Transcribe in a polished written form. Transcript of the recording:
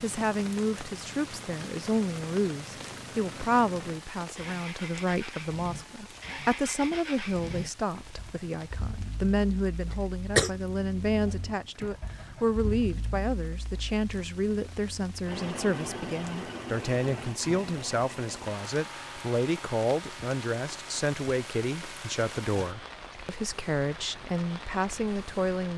His having moved his troops there is only a ruse. He will probably pass around to the right of the Moskva. At the summit of the hill they stopped with the icon. The men who had been holding it up by the linen bands attached to it were relieved by others. The chanters relit their censers and service began. D'Artagnan concealed himself in his closet. The lady called, undressed, sent away Kitty, and shut the door of his carriage, and passing the toiling